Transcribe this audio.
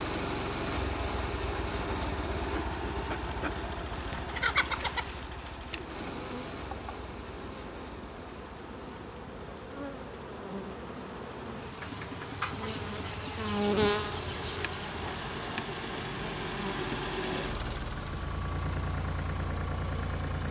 (no speech)